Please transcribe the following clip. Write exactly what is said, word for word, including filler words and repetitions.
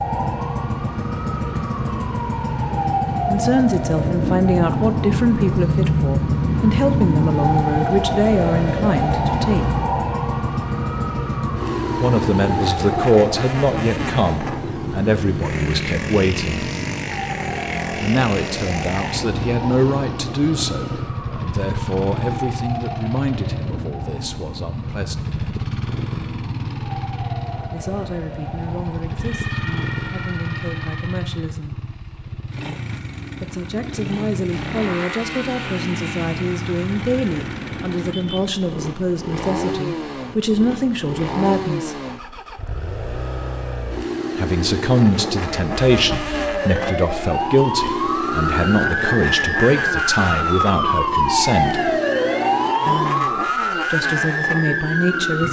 Concerns itself in finding out what different people are fit for and helping them along the road which they are inclined to take. One of the members of the court had not yet come, and everybody was kept waiting. And now it turned out that he had no right to do so, and therefore everything that reminded him of all this was unpleasant. This art, I repeat, no longer exists, having been killed by commercialism. But such acts of miserly folly are just what our present society is doing daily, under the compulsion of a supposed necessity, which is nothing short of madness. Having succumbed to the temptation, Nekhludoff felt guilty, and had not the courage to break the tie without her consent. Ah, just as everything made by nature is